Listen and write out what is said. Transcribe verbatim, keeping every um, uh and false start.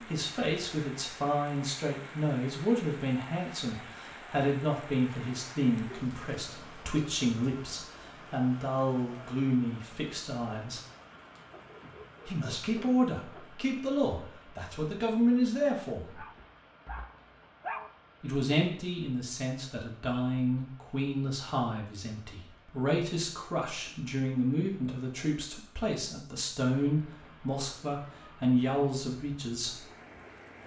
His face, with its fine straight nose, would have been handsome had it not been for his thin, compressed, twitching lips and dull, gloomy, fixed eyes. He must keep order, keep the law. That's what the government is there for. It was empty in the sense that a dying, queenless hive is empty. Greatest crush during the movement of the troops took place at the Stone, Moskva and Yalza bridges.